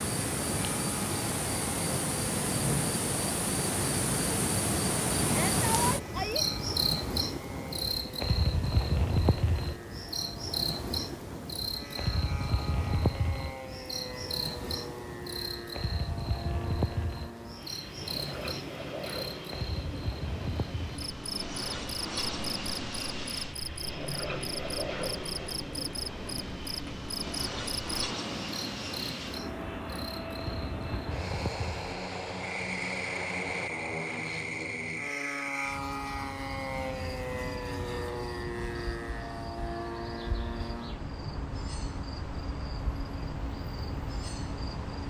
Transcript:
(no speech)